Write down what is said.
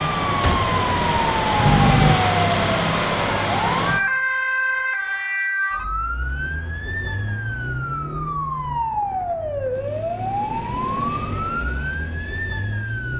(no speech)